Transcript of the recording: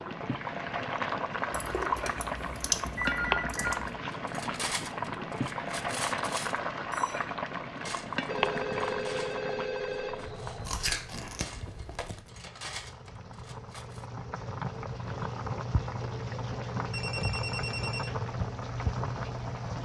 (no speech)